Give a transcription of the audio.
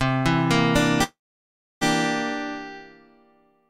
(no speech)